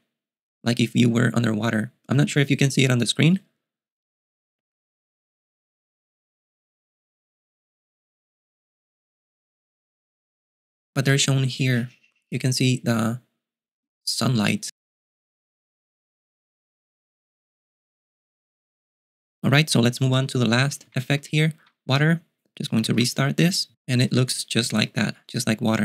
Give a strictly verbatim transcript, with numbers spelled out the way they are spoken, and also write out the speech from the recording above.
like if you were underwater. I'm not sure if you can see it on the screen. But they're shown here. You can see the sunlight. Alright, so let's move on to the last effect here. Water. Just going to restart this. And it looks just like that, just like water.